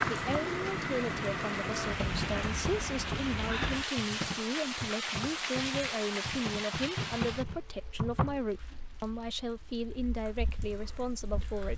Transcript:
The aim of relative under the circumstances is to invite him to meet you and to let you form your own opinion of him under the protection of my roof. I shall feel indirectly responsible for it.